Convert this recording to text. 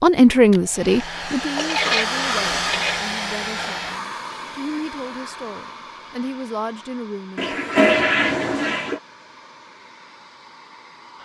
On entering the city, the dean was overwhelmed and his brother saw him. To whom he told his story, and he was lodged in a room in the